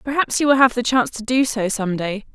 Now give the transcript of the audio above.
Perhaps you will have the chance to do so someday.